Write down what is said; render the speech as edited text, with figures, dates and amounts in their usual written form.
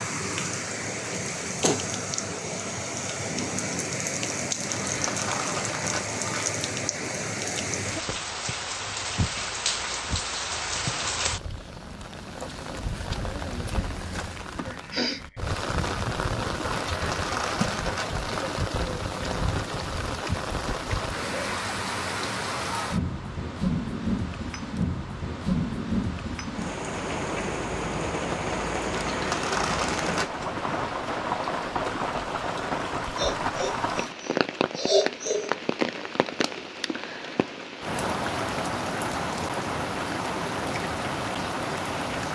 (no speech)